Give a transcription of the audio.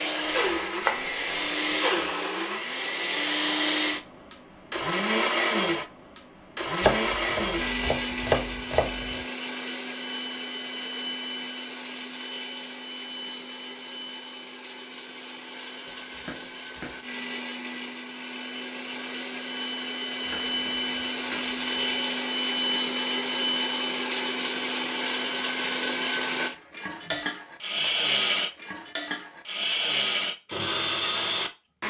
(no speech)